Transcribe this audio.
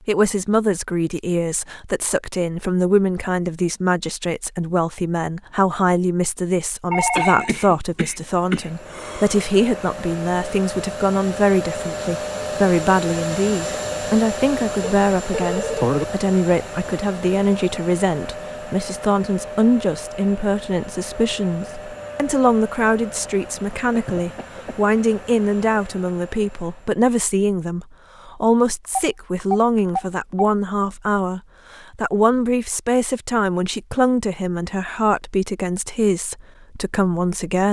It was his mother's greedy ears that sucked in from the womankind of these magistrates and wealthy men how highly Mr. This or Mr. That thought of Mr. Thornton, that if he had not been there things would have gone on very differently, very badly indeed. And I think I could bear up against, or at any rate I could have the energy to resent, Mrs. Thornton's unjust, impertinent suspicions. Went along the crowded streets mechanically, winding in and out among the people, but never seeing them, almost sick with longing for that 1/2 hour, that one brief space of time when she clung to him and her heart beat against his, to come once again.